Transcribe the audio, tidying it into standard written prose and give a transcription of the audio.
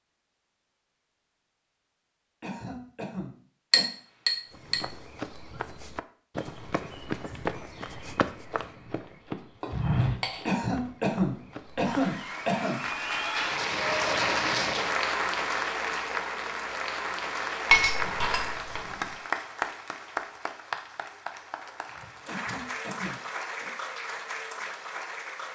(no speech)